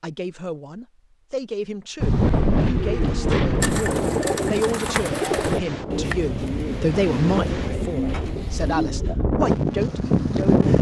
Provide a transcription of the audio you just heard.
I gave her 1. They gave him 2. You gave us 3 more. They all returned from him to you, though they were mine before, said Alistair. Why, you don't even go